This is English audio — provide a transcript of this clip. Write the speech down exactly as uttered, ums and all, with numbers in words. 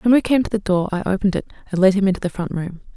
When we came to the door, I opened it and led him into the front room.